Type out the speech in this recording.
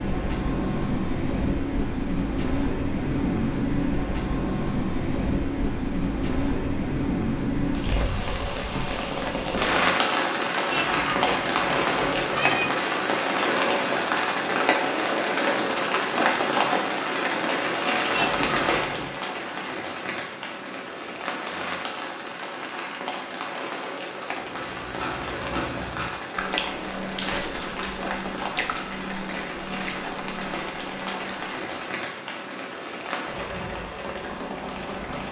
(no speech)